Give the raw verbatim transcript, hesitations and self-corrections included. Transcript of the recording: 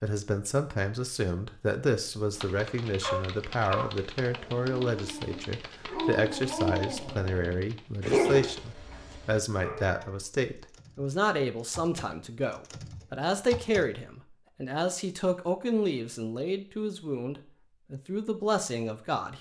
It has been sometimes assumed that this was the recognition of the power of the territorial legislature to exercise plenary legislation, as might that of a state. It was not able sometime to go, but as they carried him, and as he took oaken leaves and laid to his wound, and through the blessing of God